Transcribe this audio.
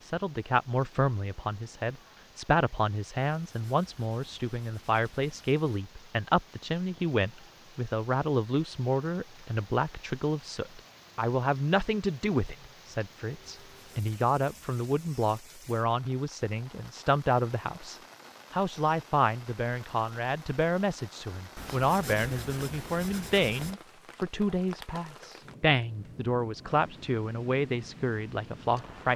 settled the cap more firmly upon his head, spat upon his hands, and once more stooping in the fireplace, gave a leap, and up the chimney he went, with a rattle of loose mortar and a black trickle of soot. "I will have nothing to do with it," said Fritz, and he got up from the wooden block whereon he was sitting, and stumped out of the house. "How shall I find the Baron Conrad to bear a message to him, when our Baron has been looking for him in vain for 2 days past?" Bang! The door was clapped to, and away they scurried like a flock of frightened